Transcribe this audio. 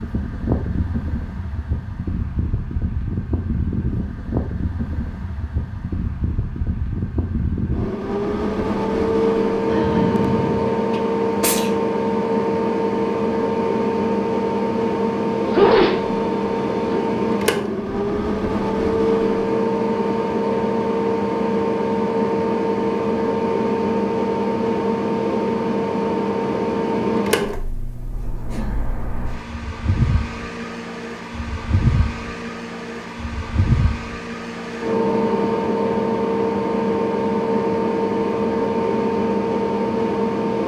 (no speech)